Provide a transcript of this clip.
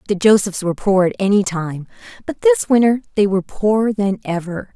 The Josephs were poor at any time, but this winter they were poorer than ever.